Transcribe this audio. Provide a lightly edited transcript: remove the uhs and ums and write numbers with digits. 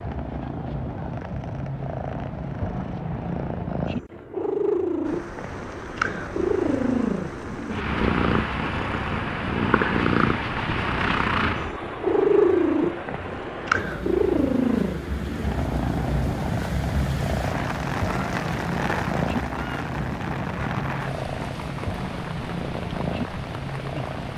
(no speech)